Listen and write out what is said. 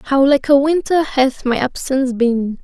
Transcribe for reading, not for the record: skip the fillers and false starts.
How like a winter hath my absence been.